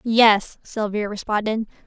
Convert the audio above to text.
Yes, Sylvia responded.